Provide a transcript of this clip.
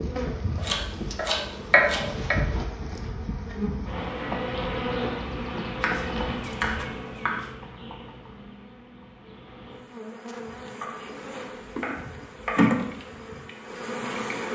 (no speech)